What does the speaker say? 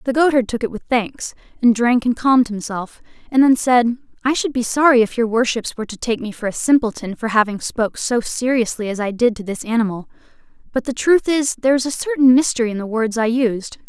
The goatherd took it with thanks, and drank and calmed himself, and then said, "I should be sorry if your worships were to take me for a simpleton for having spoke so seriously as I did to this animal. But the truth is, there is a certain mystery in the words I used,